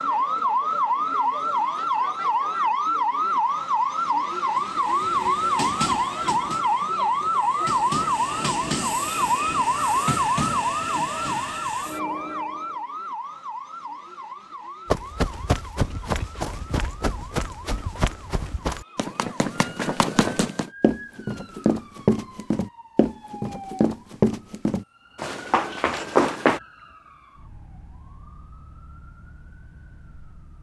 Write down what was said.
(no speech)